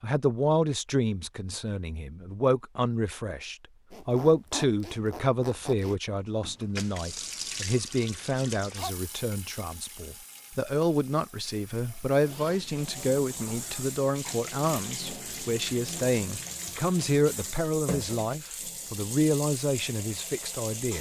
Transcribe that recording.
I had the wildest dreams concerning him and woke unrefreshed. I woke too to recover the fear which I had lost in the night of his being found out as a returned transport. The Earl would not receive her, but I advised him to go with me to the Dorincourt Arms, where she is staying. He comes here at the peril of his life, for the realisation of his fixed idea.